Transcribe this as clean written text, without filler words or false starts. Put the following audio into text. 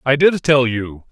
I did tell you.